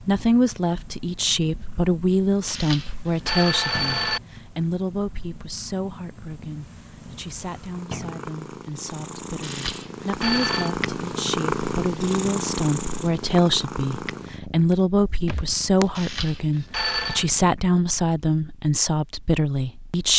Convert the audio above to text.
Nothing was left to each sheep but a wee little stump where a tail should be, and Little Bo Peep was so heartbroken that she sat down beside them and sobbed bitterly. Nothing was left to each sheep but a wee little stump where a tail should be, and Little Bo Peep was so heartbroken that she sat down beside them and sobbed bitterly. Each